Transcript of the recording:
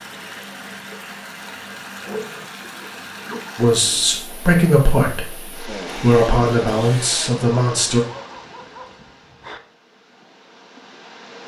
was breaking apart, whereupon the balance of the monster